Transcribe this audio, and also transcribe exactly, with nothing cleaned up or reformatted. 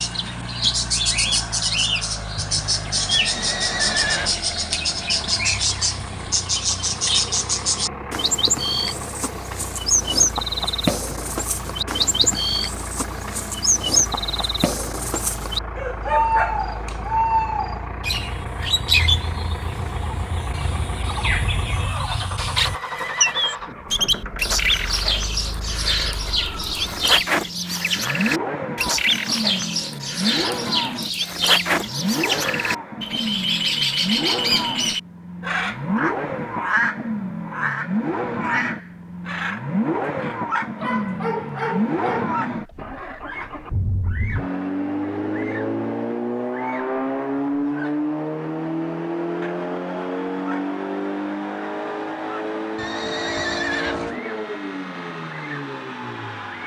(no speech)